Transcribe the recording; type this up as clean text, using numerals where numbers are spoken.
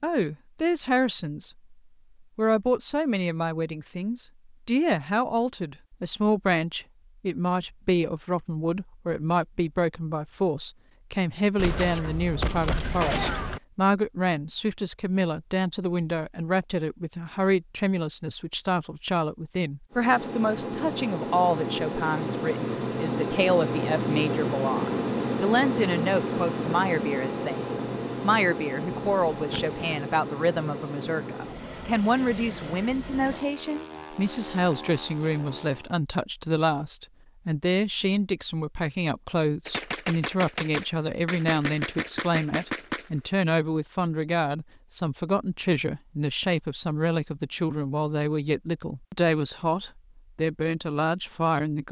Oh, there's Harrison's, where I bought so many of my wedding things. Dear, how altered! A small branch, it might be of rotten wood, or it might be broken by force, came heavily down in the nearest part of the forest. Margaret ran, swift as Camilla, down to the window and rapped at it with a hurried tremulousness which startled Charlotte within. Perhaps the most touching of all that Chopin has written is the Tale of the F Major Ballade. Delaunay in a note quotes Meyerbeer as saying, Meyerbeer, who quarreled with Chopin about the rhythm of a mazurka, "Can one reduce women to notation?" Mrs. Hale's dressing room was left untouched to the last, and there she and Dixon were packing up clothes and interrupting each other every now and then to exclaim at, and turn over with fond regard, some forgotten treasure in the shape of some relic of the children while they were yet little. The day was hot. There burnt a large fire in the